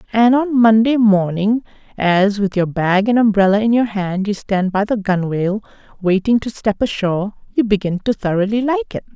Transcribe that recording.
And on Monday morning, as with your bag and umbrella in your hand, you stand by the gunwale, waiting to step ashore, you begin to thoroughly like it.